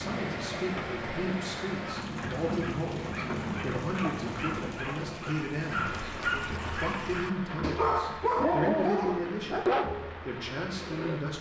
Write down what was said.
Scientists speak with paved streets, vaulted halls, and hundreds of different domesticated animals. But they need competence, their individual initiative, their chance to invest